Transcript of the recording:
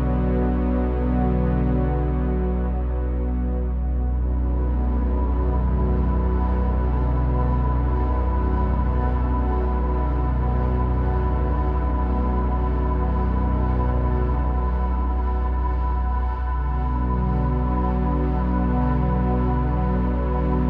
(no speech)